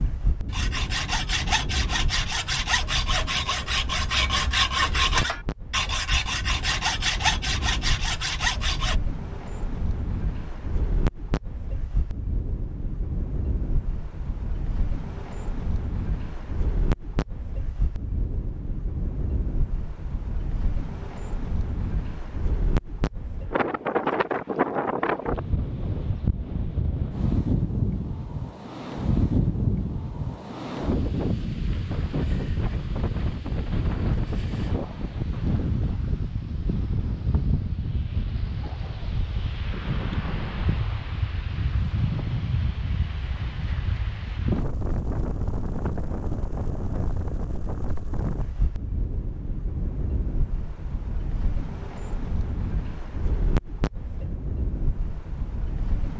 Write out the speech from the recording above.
(no speech)